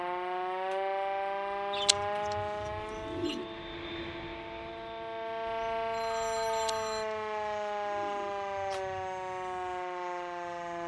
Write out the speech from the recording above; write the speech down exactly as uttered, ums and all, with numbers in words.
(no speech)